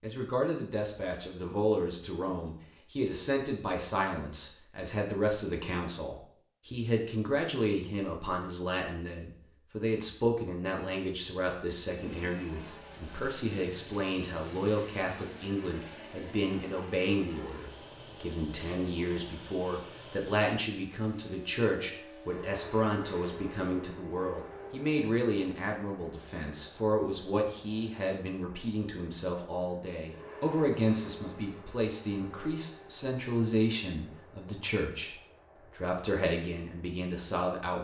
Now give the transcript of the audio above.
As regarded the despatch of the volors to Rome, he had assented by silence, as had the rest of the council. He had congratulated him upon his Latin then, for they had spoken in that language throughout this second interview, and Percy had explained how loyal Catholic England had been in obeying the order, given 10 years before, that Latin should become to the Church what Esperanto was becoming to the world. He made really an admirable defense, for it was what he had been repeating to himself all day. Over against this must be placed the increased centralization of the Church. Dropped her head again and began to sob out